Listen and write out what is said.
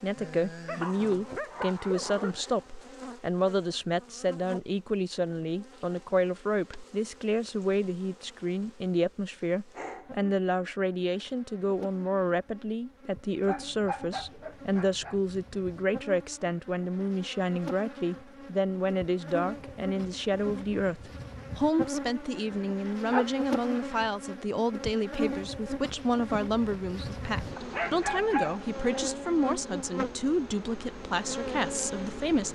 Netteke, the mule, came to a sudden stop, and Mother de Smet sat down equally suddenly on a coil of rope. This clears away the heat screen in the atmosphere and allows radiation to go on more rapidly at the Earth's surface, and thus cools it to a greater extent when the moon is shining brightly than when it is dark and in the shadow of the Earth. Holmes spent the evening in rummaging among the files of the old daily papers with which one of our lumber rooms was packed. A little time ago, he purchased from Morse Hudson 2 duplicate plaster casts of the famous